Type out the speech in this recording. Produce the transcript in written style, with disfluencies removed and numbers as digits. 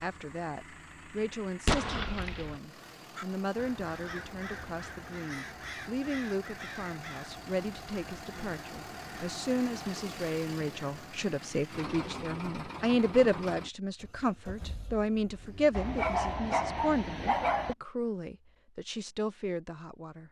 After that, Rachel insisted upon going, and the mother and daughter returned across the green, leaving Luke at the farmhouse, ready to take his departure as soon as Mrs. Ray and Rachel should have safely reached their home. I ain't a bit obliged to Mr. Comfort, though I mean to forgive him because of Mrs. Cornbury, so cruelly that she still feared the hot water.